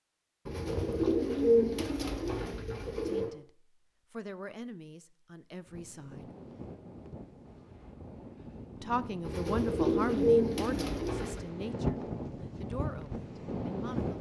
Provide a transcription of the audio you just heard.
Tainted, for there were enemies on every side. Talking of the wonderful harmony and order that exist in nature, the door opened and Monica